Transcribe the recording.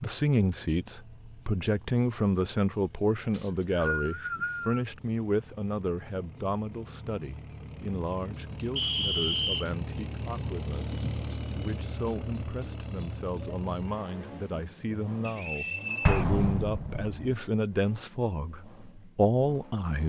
The singing seats, projecting from the central portion of the gallery, furnished me with another hebdomadal study, in large gilt letters of antique awkwardness, which so impressed themselves on my mind that I see them now, or loomed up as if in a dense fog. All eyes